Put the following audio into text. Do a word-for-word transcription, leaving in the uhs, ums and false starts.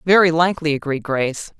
Very likely, agreed Grace.